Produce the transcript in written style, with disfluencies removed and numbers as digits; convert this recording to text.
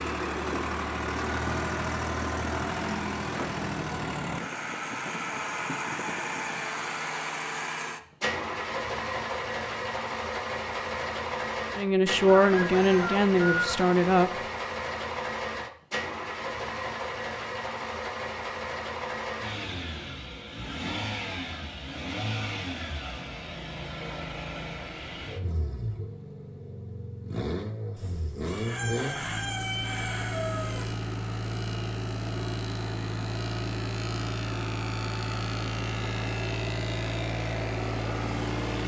Getting it ashore, and again they would have started up.